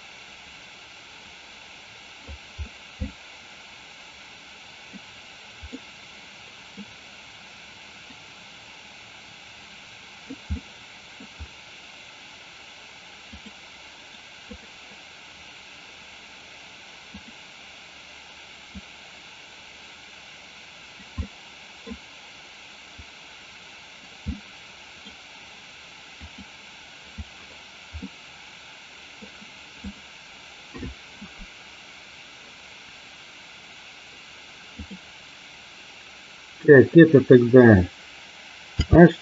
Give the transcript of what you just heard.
Это тогда